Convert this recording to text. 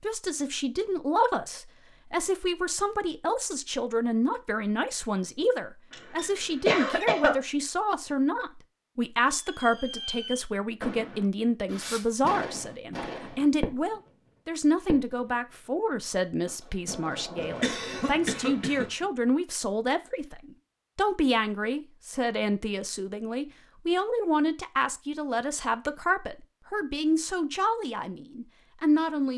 just as if she didn't love us, as if we were somebody else's children and not very nice ones either, as if she didn't care whether she saw us or not. We asked the carpet to take us where we could get Indian things for bazaar, said Anthea. And it will. There's nothing to go back for, said Miss Peasemarsh gaily. Thanks to you dear children, we've sold everything. Don't be angry, said Anthea soothingly. We only wanted to ask you to let us have the carpet. Her being so jolly, I mean. And not only